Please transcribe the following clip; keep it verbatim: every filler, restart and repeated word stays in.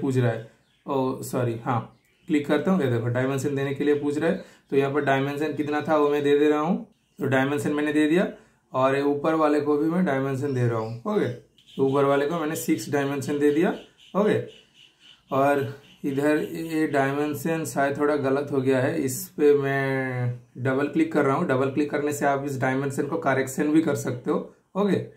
पूछ रहा है, ओ सॉरी हाँ क्लिक करता हूँ, ये देखो डायमेंशन देने के लिए पूछ रहा है। तो यहाँ पर डायमेंशन कितना था वो मैं दे दे रहा हूँ, तो डायमेंशन मैंने दे दिया और ऊपर वाले को भी मैं डायमेंशन दे रहा हूँ। ओके, तो ऊपर वाले को मैंने सिक्स डायमेंशन दे दिया। ओके, और इधर ये डायमेंशन शायद थोड़ा गलत हो गया है, इस पे मैं डबल क्लिक कर रहा हूँ। डबल क्लिक करने से आप इस डायमेंशन को करेक्शन भी कर सकते हो। ओके,